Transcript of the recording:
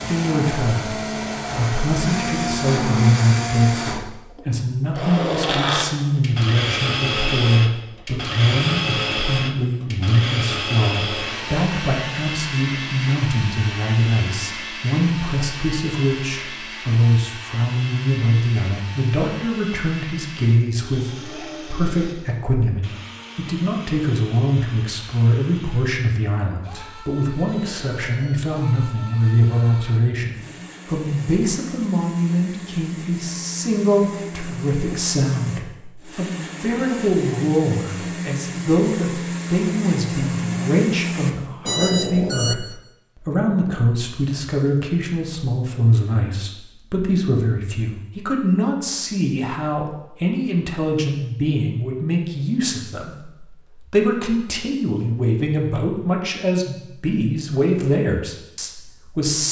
Theodore, a concentric cycle in orbit, as nothing else can be seen in the direction of the core, the pan-independently relentless flow, backed by absolute mountains of ragged ice, one precipice of which arose frowningly above the other. The doctor returned his gaze with perfect equanimity. It did not take us long to explore every portion of the island, but with one exception we found nothing worthy of our observation. From the base of the monument came a single terrific sound, a veritable roar, as though the thing was being wrenched from the heart of the earth. Around the coast we discovered occasional small floes of ice, but these were very few. He could not see how any intelligent being would make use of them. They were continually waving about, much as bees wave theirs. Was